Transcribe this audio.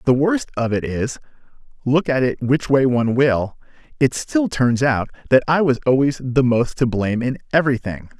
The worst of it is, look at it which way one will, it still turns out that I was always the most to blame in everything.